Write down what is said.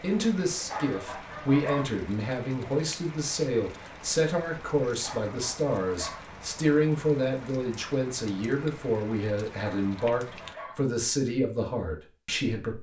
Into this skiff we entered, and having hoisted the sail, set our course by the stars, steering for that village whence a year before we had embarked for the City of the Heart. She had